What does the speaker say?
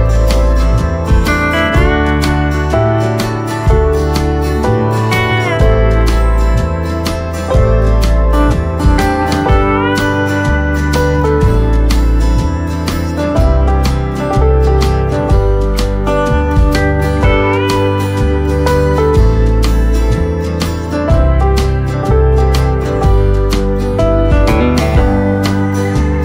(no speech)